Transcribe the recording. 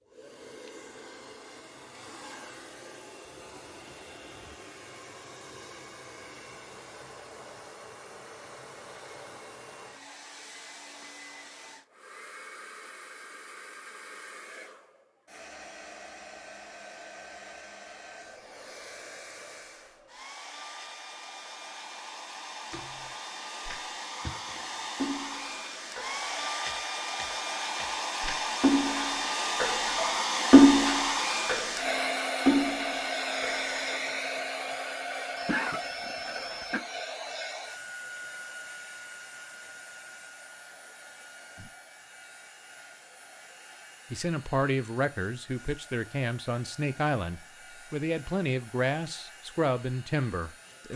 He sent a party of wreckers who pitched their camps on Snake Island, where they had plenty of grass, scrub, and timber.